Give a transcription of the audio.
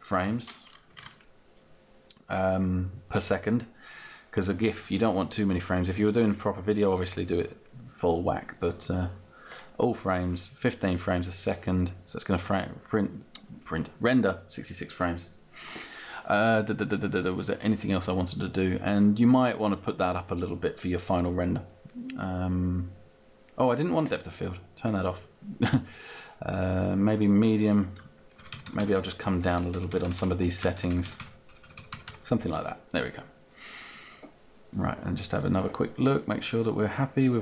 frames per second, because a GIF, you don't want too many frames. If you were doing proper video, obviously do it full whack, but all frames, 15 frames a second, so it's going to render 66 frames. Was there anything else I wanted to do? And you might want to put that up a little bit for your final render. Oh, I didn't want depth of field. Turn that off. Maybe medium. Maybe I'll just come down a little bit on some of these settings. Something like that. There we go. Right, and just have another quick look, make sure that we're happy with